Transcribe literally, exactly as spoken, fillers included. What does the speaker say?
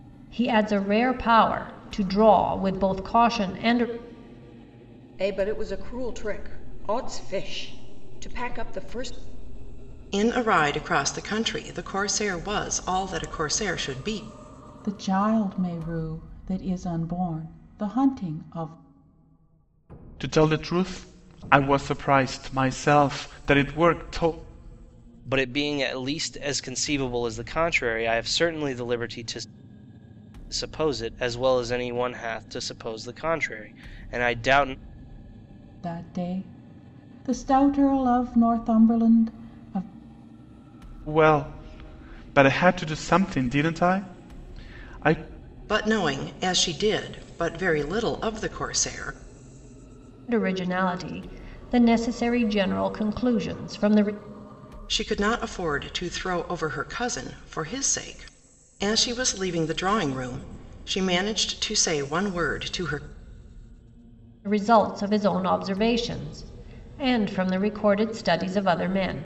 He adds a rare power to draw with both caution and... Eh, but it was a cruel trick. Odds fish. To pack up the first... In a ride across the country, the Corsair was all that a Corsair should be. The child may rue that is unborn, the hunting of... To tell the truth, I was surprised myself that it worked to... But it being at least as conceivable as the contrary, I have certainly the liberty to suppose it, as well as any one hath to suppose the contrary, and I doubt... That day, the stout Earl of Northumberland of... Well, but I had to do something, didn't I? I... But knowing, as she did, but very little of the Corsair... originality, the necessary general conclusions from the... Re she could not afford to throw over her cousin for his sake. As she was leaving the drawing-room, she managed to say one word to her... The results of his own observations, and from the recorded studies of other men.